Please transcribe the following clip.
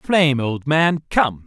Flame, old man, come.